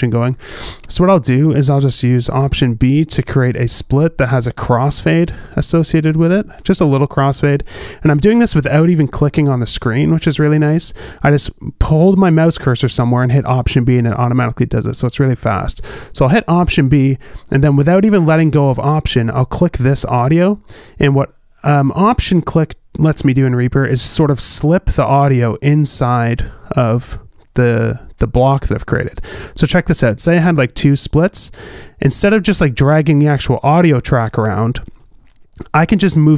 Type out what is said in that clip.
going. So what I'll do is I'll just use option B to create a split that has a crossfade associated with it, just a little crossfade. And I'm doing this without even clicking on the screen, which is really nice. I just hold my mouse cursor somewhere and hit option B and it automatically does it. So it's really fast. So I'll hit option B, and then without even letting go of option, I'll click this audio. And what option click lets me do in Reaper is sort of slip the audio inside of the block that I've created. So check this out. Say I had like 2 splits. Instead of just like dragging the actual audio track around, I can just move